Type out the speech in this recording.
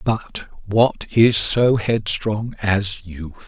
But what is so headstrong as youth?